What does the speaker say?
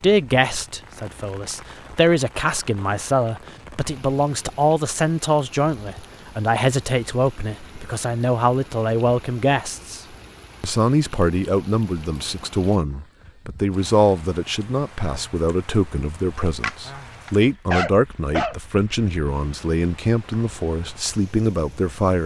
"Dear guest," said Pholus, "there is a cask in my cellar, but it belongs to all the centaurs jointly, and I hesitate to open it because I know how little they welcome guests." Asani's party outnumbered them 6-1, but they resolved that it should not pass without a token of their presence. Late on a dark night, the French and Hurons lay encamped in the forest, sleeping about their fire.